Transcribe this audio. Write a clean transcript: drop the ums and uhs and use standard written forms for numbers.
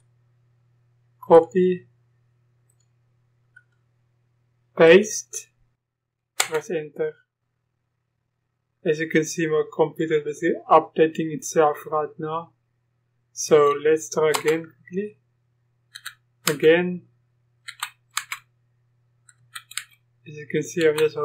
copy, paste, press enter. As you can see, my computer is updating itself right now. So let's try again quickly. Again. As you can see, I'm just